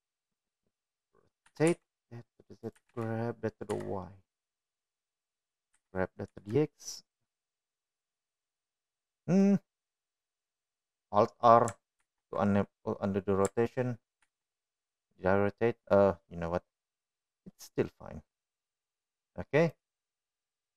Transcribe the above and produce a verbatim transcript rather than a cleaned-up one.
rotate that to the Z, grab that to the Y, grab that to the X. Hmm. Alt R to enable under the rotation. Did I rotate? Uh, you know what? It's still fine. Okay.